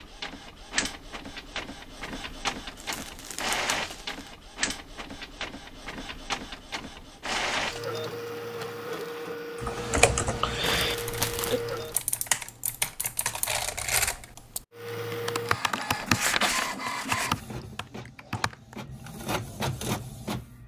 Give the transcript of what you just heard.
(no speech)